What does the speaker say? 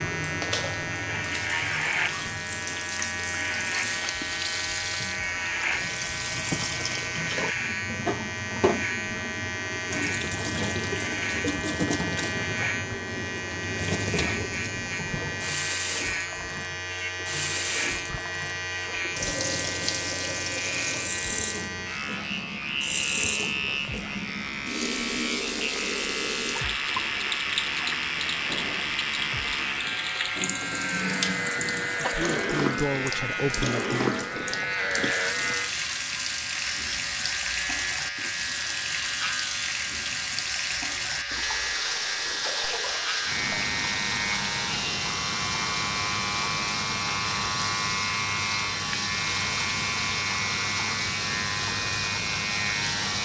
The door which had opened up now.